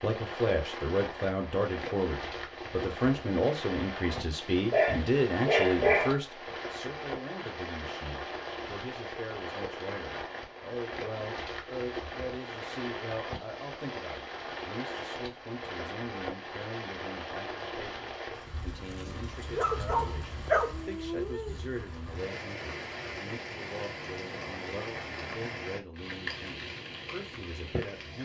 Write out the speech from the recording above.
Like a flash, the red cloud darted forward, but the Frenchman also increased his speed and did, actually, at first, circle around the bigger machine, for his affair was much lighter. I'll think about it. And Mr. Swift went to his own room, carrying with him a packet of papers containing intricate calculations. The big shed was deserted in the late winter. He went to the loft where there were on a level big red aluminum tanks. First he was a bit apprehensive.